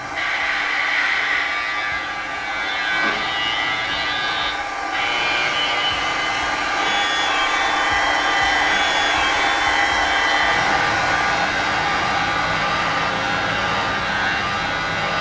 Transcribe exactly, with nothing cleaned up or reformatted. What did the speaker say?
(no speech)